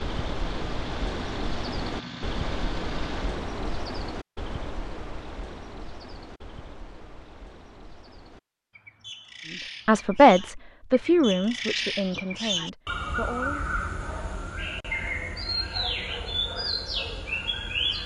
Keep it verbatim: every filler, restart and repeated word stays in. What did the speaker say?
As for beds, the few rooms which the inn contained were all